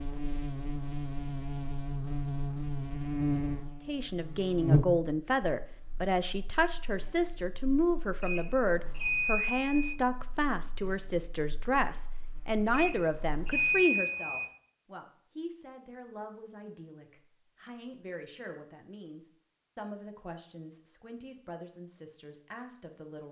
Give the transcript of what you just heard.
Of gaining a golden feather, but as she touched her sister to move her from the bird, her hand stuck fast to her sister's dress, and neither of them could free herself. Well, he said their love was idyllic. I ain't very sure what that means. Some of the questions Squinty's brothers and sisters asked of the little